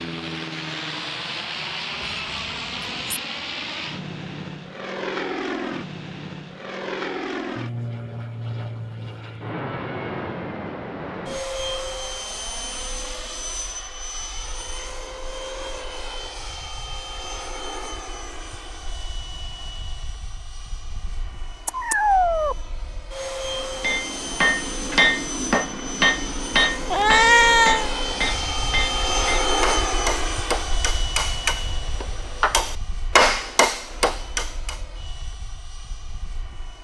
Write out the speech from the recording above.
(no speech)